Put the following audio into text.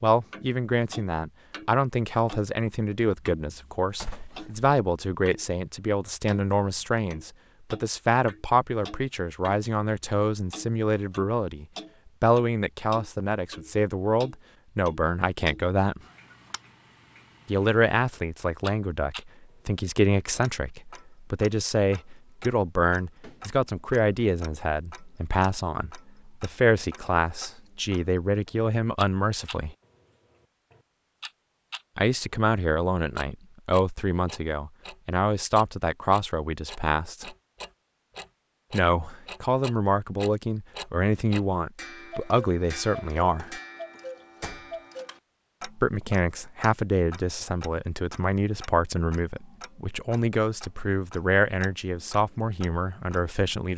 Well, even granting that, I don't think health has anything to do with goodness, of course. It's valuable to a great saint to be able to stand enormous strains, but this fad of popular preachers rising on their toes in simulated virility, bellowing that calisthenics would save the world? No, Bern, I can't go that. The illiterate athletes like Langueduc think he's getting eccentric, but they just say, good old Bern, he's got some queer ideas in his head, and pass on. The Pharisee class, gee, they ridicule him unmercifully. I used to come out here alone at night, 3 months ago, and I always stopped at that crossroad we just passed. No, call them remarkable looking, or anything you want, but ugly they certainly are. Burt mechanics half a day to disassemble it into its minutest parts and remove it, which only goes to prove the rare energy of sophomore humor under efficient leadership.